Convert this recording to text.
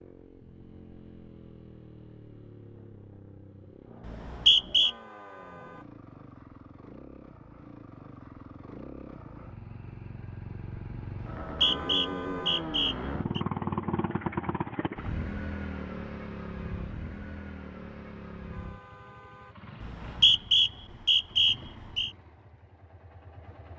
(no speech)